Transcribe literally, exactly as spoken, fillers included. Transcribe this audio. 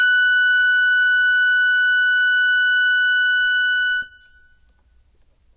(no speech)